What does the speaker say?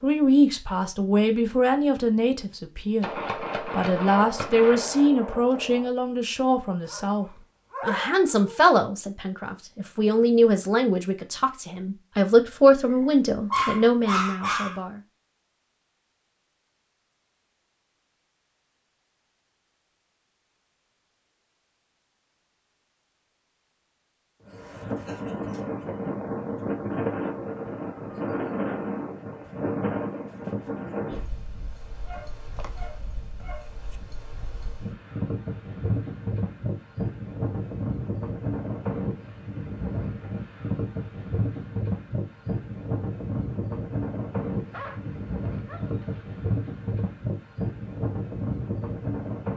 3 weeks passed away before any of the natives appeared, but at last they were seen approaching along the shore from the south. "A handsome fellow," said Pencroft. "If we only knew his language we could talk to him. I have looked forth from a window that no man now shall bar."